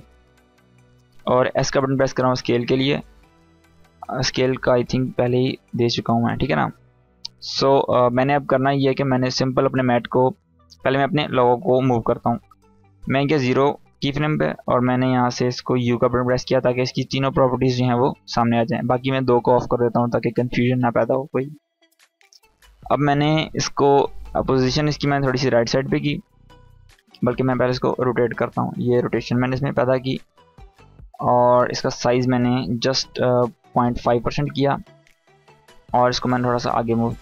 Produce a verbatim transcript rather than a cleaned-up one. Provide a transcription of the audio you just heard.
और एस का button press कर रहा हूँ स्केल के लिए। स्केल का आई थिंक पहले ही दे चुका हूँ मैं, ठीक है ना। सो so, uh, मैंने अब करना ये है कि मैंने सिंपल अपने मैट को पहले मैं अपने लोगो को मूव करता हूँ। मैं क्या ज़ीरो की फ्रेम पे और मैंने यहाँ से इसको यू का बटन प्रेस किया ताकि इसकी तीनों प्रॉपर्टीज़ जो हैं वो सामने आ जाएं। बाकी मैं दो को ऑफ कर देता हूँ ताकि कन्फ्यूजन ना पैदा हो कोई। अब मैंने इसको पोजीशन इसकी मैंने थोड़ी सी राइट साइड पे की, बल्कि मैं पहले इसको रोटेट करता हूँ। ये रोटेशन मैंने इसमें पैदा की और इसका साइज़ मैंने जस्ट पॉइंट फाइव परसेंट किया और इसको मैंने थोड़ा सा आगे मूव